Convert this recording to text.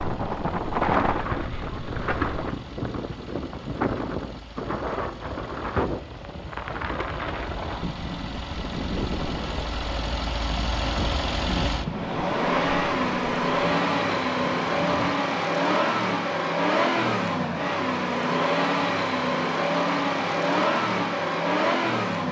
(no speech)